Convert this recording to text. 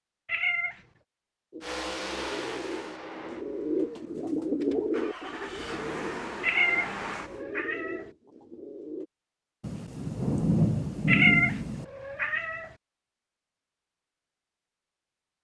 (no speech)